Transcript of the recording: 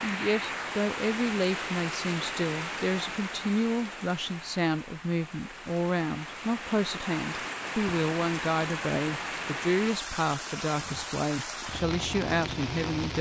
Yet, though every leaf may seem still, there is a continual rushing sound of movement all round, not close at hand. Who will one guide obey? The dreariest path, the darkest way, shall issue out in heavenly day.